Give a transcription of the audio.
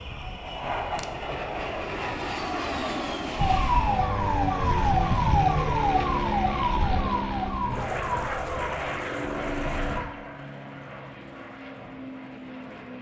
(no speech)